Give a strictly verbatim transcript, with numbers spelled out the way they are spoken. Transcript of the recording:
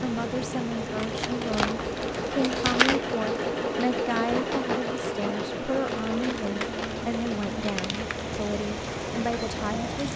Another semi-drunk she learns, came calmly forth, met Guy at the head of the stairs, put her arm in his, and they went down, Phillida, and by the time it was